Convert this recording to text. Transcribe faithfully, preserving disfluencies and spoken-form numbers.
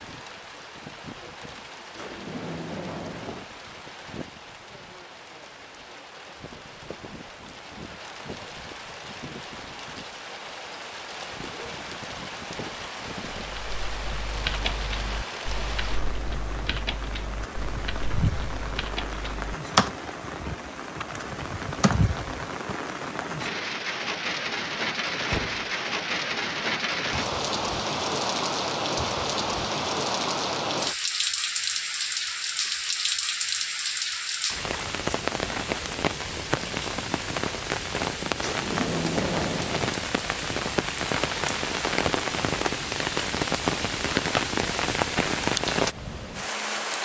(no speech)